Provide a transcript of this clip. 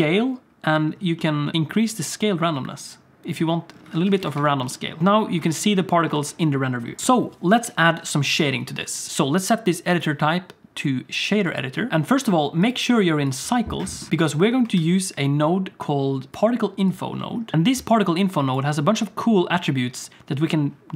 scale, and you can increase the scale randomness if you want a little bit of a random scale. Now you can see the particles in the render view. So let's add some shading to this. So let's set this editor type to shader editor. And first of all, make sure you're in cycles, because we're going to use a node called particle info node. And this particle info node has a bunch of cool attributes that we can